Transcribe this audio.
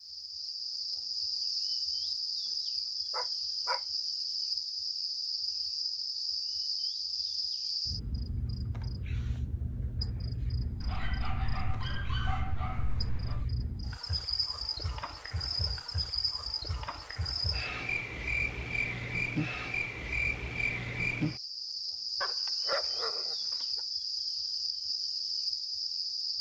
(no speech)